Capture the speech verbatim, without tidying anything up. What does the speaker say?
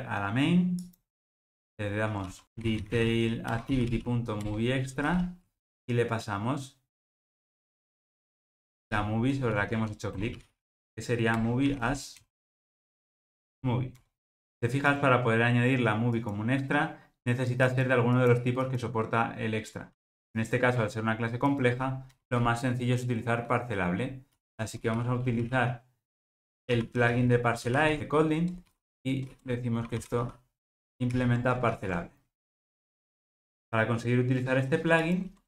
a la main, le damos detail activity.movieExtra y le pasamos la movie sobre la que hemos hecho clic, que sería movie as movie. Te fijas, para poder añadir la movie como un extra, necesitas ser de alguno de los tipos que soporta el extra. En este caso, al ser una clase compleja, lo más sencillo es utilizar parcelable. Así que vamos a utilizar el plugin de Parcelize de Kotlin y decimos que esto implementa parcelable. Para conseguir utilizar este plugin,